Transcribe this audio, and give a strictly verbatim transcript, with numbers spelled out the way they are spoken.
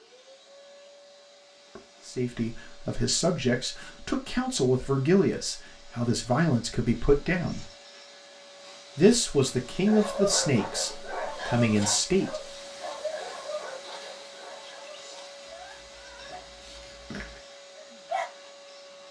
Safety of his subjects, took counsel with Virgilius how this violence could be put down. This was the king of the snakes, coming in state.